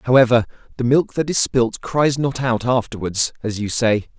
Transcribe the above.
However, the milk that is spilt cries not out afterwards, as you say.